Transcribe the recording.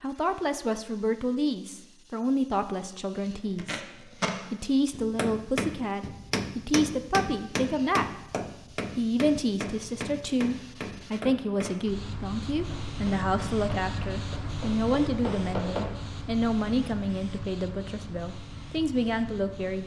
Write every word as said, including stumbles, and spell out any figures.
How thoughtless was Roberto Liz, for only thoughtless children tease. He teased the little pussycat, he teased the puppy, think of that. He even teased his sister too. I think he was a goose, don't you? And the house to look after, and no one to do the mending, and no money coming in to pay the butcher's bill. Things began to look very